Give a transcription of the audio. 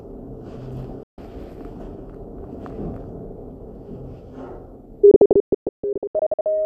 (no speech)